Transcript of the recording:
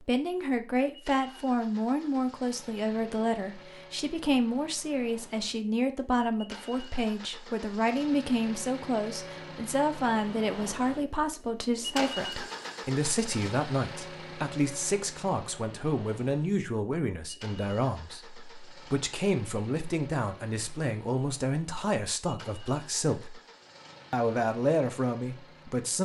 Bending her great fat form more and more closely over the letter, she became more serious as she neared the bottom of the 4th page, where the writing became so close and so fine that it was hardly possible to decipher it. In the city that night, at least 6 clerks went home with an unusual weariness in their arms, which came from lifting down and displaying almost their entire stock of black silk. "I have had a letter from me, but